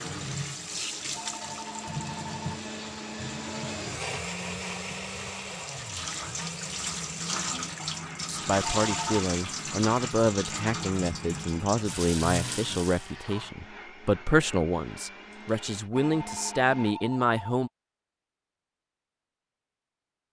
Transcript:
By party feeling are not above attacking methods and possibly my official reputation, but personal ones. Wretches willing to stab me in my home